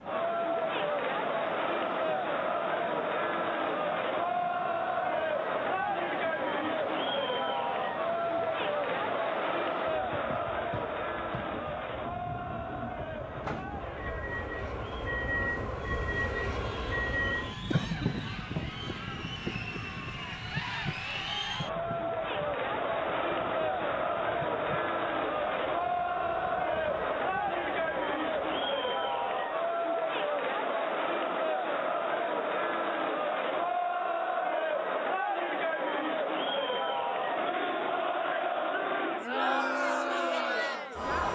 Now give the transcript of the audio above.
(no speech)